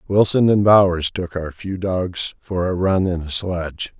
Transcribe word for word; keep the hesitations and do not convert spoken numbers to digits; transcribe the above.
Wilson and Bowers took our few dogs for a run in a sledge.